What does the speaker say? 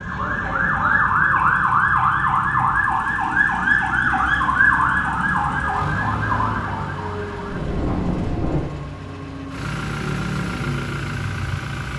(no speech)